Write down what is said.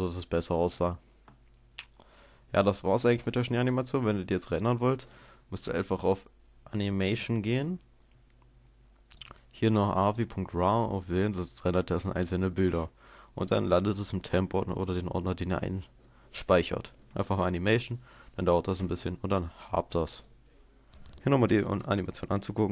dass es besser aussah. Ja, das war's eigentlich mit der Schneeanimation. Wenn ihr die jetzt ändern wollt, müsst ihr einfach auf Animation gehen. Hier noch avi.raw aufwählen, das rendert das in einzelne Bilder. Und dann landet es im Temp-Ordner oder den Ordner, den ihr einspeichert. Einfach Animation, dann dauert das ein bisschen und dann habt ihr es. Hier nochmal die Animation anzugucken.